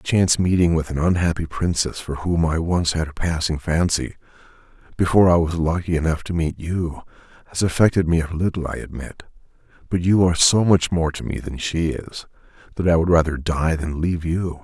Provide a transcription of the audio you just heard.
chance meeting with an unhappy princess for whom I once had a passing fancy, before I was lucky enough to meet you, has affected me a little, I admit. But you are so much more to me than she is, that I would rather die than leave you.